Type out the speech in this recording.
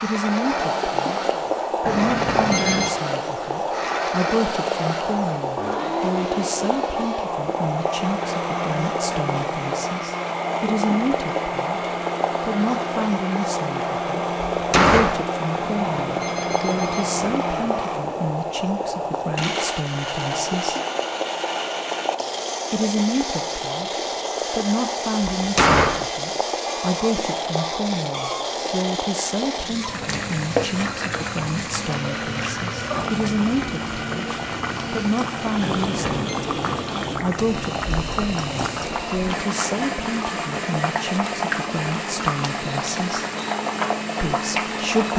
It is a native plant, but not found in this neighbourhood. I brought it from Cornwall, where it is so plentiful in the chinks of the granite stone faces. It is a native plant, but not found in this neighbourhood. I brought it from Cornwall, where it is so plentiful in the chinks of the granite stone faces. It is a native plant, but not found in this neighbourhood. I brought it from Cornwall, where it is so plentiful in the chinks of the granite stone faces. It is a native plant, but not found in this neighbourhood. I brought it from Cornwall, where it is so plentiful in the chinks of the granite stone faces. Peace should be